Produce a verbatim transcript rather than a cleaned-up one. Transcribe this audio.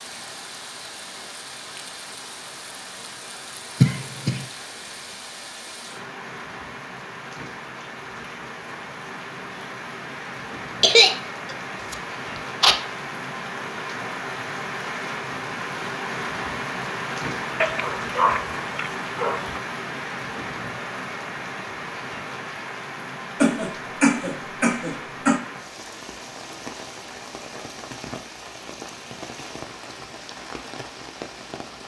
(no speech)